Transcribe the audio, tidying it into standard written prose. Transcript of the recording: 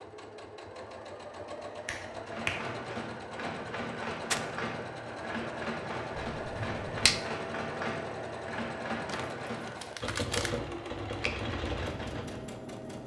(no speech)